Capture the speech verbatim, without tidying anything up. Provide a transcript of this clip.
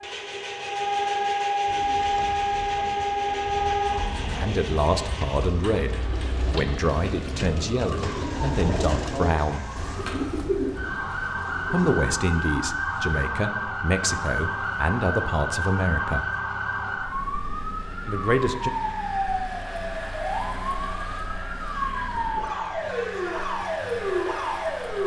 And at last hardened red. When dried it turns yellow and then dark brown. From the West Indies, Jamaica, Mexico and other parts of America. The greatest